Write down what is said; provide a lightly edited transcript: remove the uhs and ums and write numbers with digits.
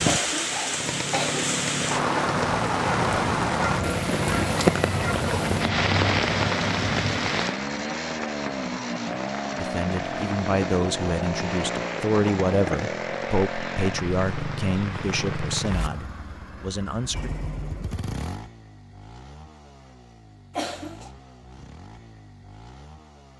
Defended even by those who had introduced authority whatever, pope, patriarch, king, bishop, or synod, was an unscripted.